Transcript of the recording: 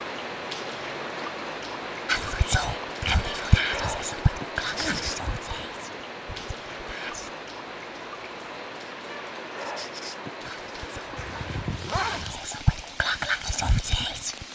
Avanzou para melhorar as democracias sociais. Avanzou para melhorar as democracias sociais.